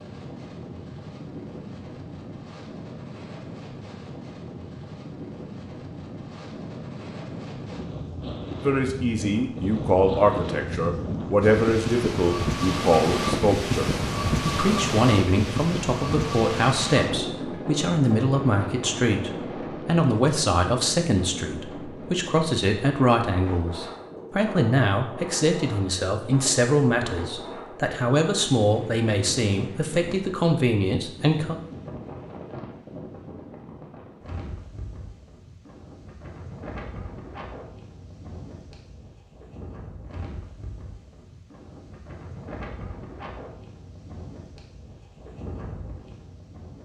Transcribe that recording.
Whatever is easy, you call architecture. Whatever is difficult, you call sculpture. Preached one evening from the top of the courthouse steps, which are in the middle of Market Street, and on the west side of 2nd Street, which crosses it at right angles. Franklin now exerted himself in several matters that, however small they may seem, affected the convenience and